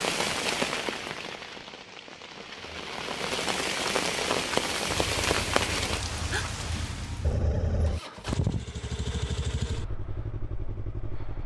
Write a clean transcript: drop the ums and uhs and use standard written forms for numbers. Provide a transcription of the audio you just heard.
(no speech)